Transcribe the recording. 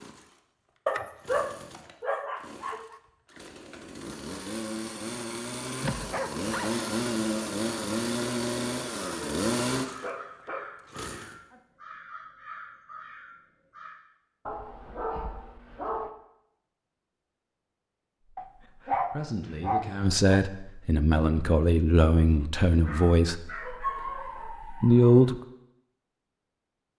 Presently the cow said, in a melancholy, lowing tone of voice, "The old